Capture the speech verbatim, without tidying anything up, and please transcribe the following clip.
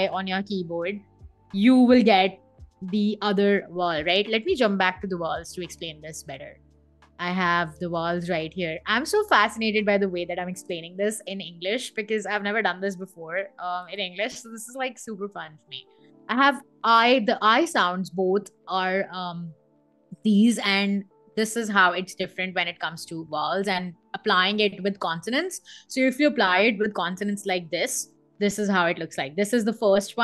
on your keyboard, you will get the other wall, right? Let me jump back to the walls to explain this better. I have the walls right here. I'm so fascinated by the way that I'm explaining this in English because I've never done this before um, in English. So this is like super fun for me. I have I, the I sounds both are um, these, and this is how it's different when it comes to vowels and applying it with consonants. So if you apply it with consonants like this, this is how it looks like. This is the first one.